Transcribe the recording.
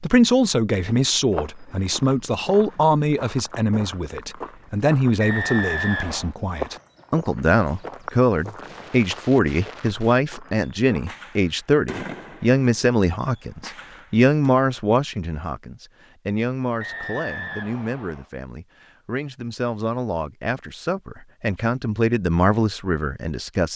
The prince also gave him his sword, and he smote the whole army of his enemies with it, and then he was able to live in peace and quiet. Uncle Donald, colored, aged 40, his wife, Aunt Jenny, aged 30, young Miss Emily Hawkins, young Morris Washington Hawkins, and young Morris Clay, the new member of the family, ranged themselves on a log after supper and contemplated the marvelous river and discussed